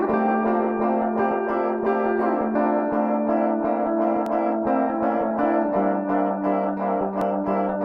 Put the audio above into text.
(no speech)